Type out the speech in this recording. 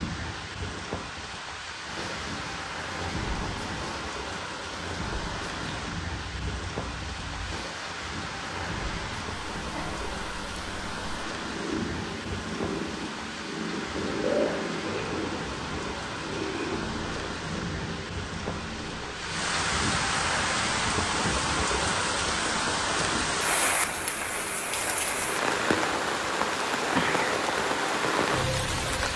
(no speech)